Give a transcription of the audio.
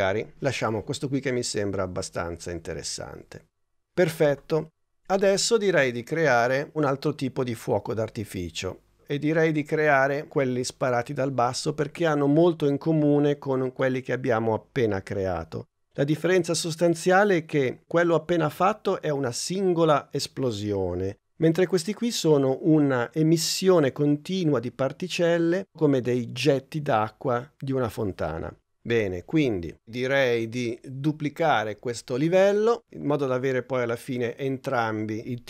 magari lasciamo questo qui che mi sembra abbastanza interessante. Perfetto. Adesso direi di creare un altro tipo di fuoco d'artificio e direi di creare quelli sparati dal basso perché hanno molto in comune con quelli che abbiamo appena creato. La differenza sostanziale è che quello appena fatto è una singola esplosione, mentre questi qui sono una emissione continua di particelle come dei getti d'acqua di una fontana. Bene, quindi direi di duplicare questo livello in modo da avere poi alla fine entrambi i